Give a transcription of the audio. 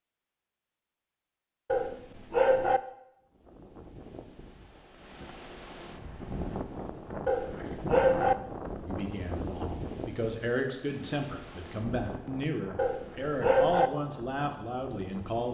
began Wang, because Eric's good temper had come back. Nearer, Eric all at once laughed loudly and called